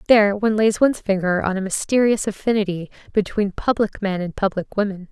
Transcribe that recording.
There, one lays one's finger on a mysterious affinity between public men and public women.